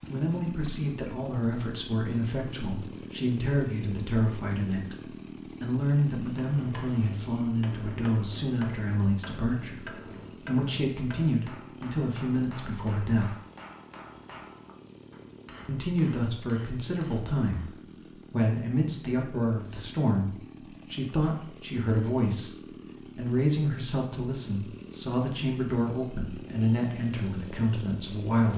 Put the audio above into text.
When Emily perceived that all her efforts were ineffectual, she interrogated the terrified Annette, and learned that Madame Montoni had fallen into a doze soon after Emily's departure, in which she had continued until a few minutes before her death. Continued thus for a considerable time, when, amidst the uproar of the storm, she thought she heard a voice, and, raising herself to listen, saw the chamber door open, and Annette enter with a countenance of wild